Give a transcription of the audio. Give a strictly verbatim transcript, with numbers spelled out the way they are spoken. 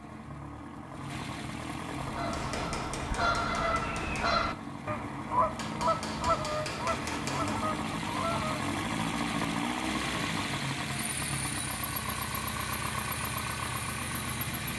(no speech)